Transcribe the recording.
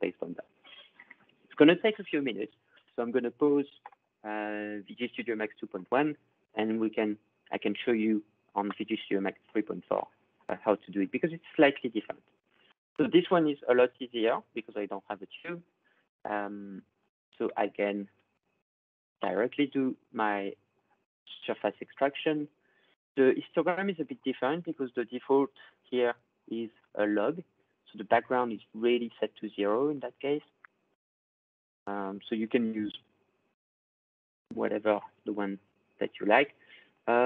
based on that. It's going to take a few minutes, so I'm going to pause VG Studio Max 2.1, and I can show you on VG Studio Max 3.4 how to do it, because it's slightly different. So this one is a lot easier because I don't have a tube. So I can directly do my surface extraction. The histogram is a bit different because the default here is a log. So the background is really set to 0 in that case. So you can use whatever the one that you like.